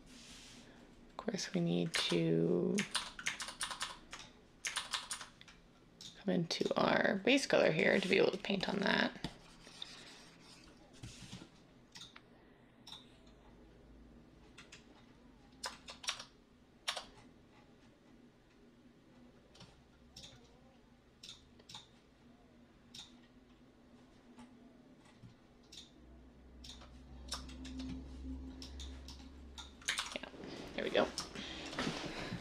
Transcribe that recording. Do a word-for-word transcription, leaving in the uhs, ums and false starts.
Of course, we need to come into our base color here to be able to paint on that.